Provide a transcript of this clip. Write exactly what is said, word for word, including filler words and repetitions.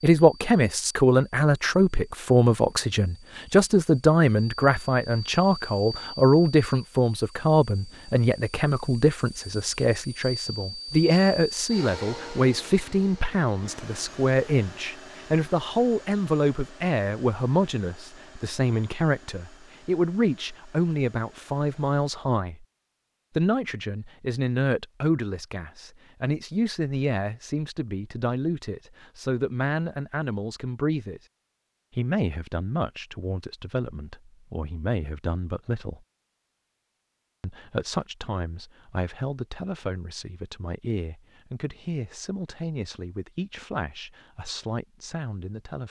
It is what chemists call an allotropic form of oxygen, just as the diamond, graphite and charcoal are all different forms of carbon, and yet the chemical differences are scarcely traceable. The air at sea level weighs fifteen pounds to the square inch, and if the whole envelope of air were homogeneous, the same in character, it would reach only about five miles high. The nitrogen is an inert, odourless gas, and its use in the air seems to be to dilute it, so that man and animals can breathe it. He may have done much towards its development, or he may have done but little. At such times I have held the telephone receiver to my ear, and could hear simultaneously with each flash a slight sound in the telephone.